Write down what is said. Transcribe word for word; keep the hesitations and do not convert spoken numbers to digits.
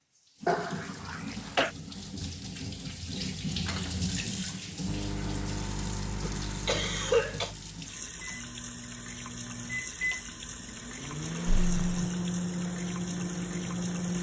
(no speech)